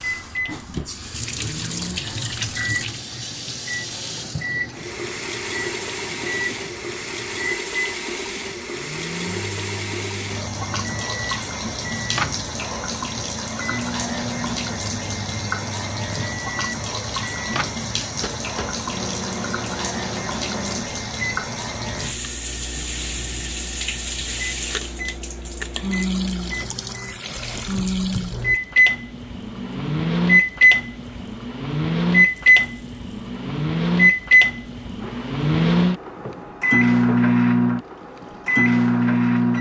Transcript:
(no speech)